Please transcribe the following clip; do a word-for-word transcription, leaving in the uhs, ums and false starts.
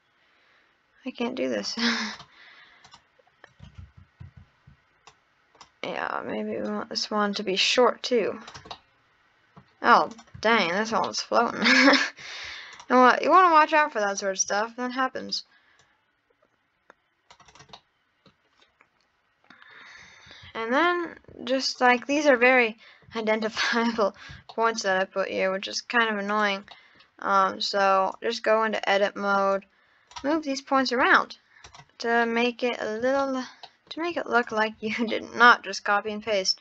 I can't do this. Yeah, maybe we want this one to be short too. Oh, dang, that's almost floating. You want, you want to watch out for that sort of stuff. That happens. And then, just like, these are very identifiable points that I put here, which is kind of annoying. Um, so, just go into edit mode, move these points around to make it a little, to make it look like you did not just copy and paste.